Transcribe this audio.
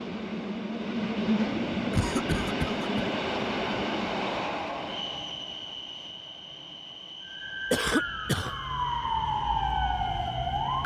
(no speech)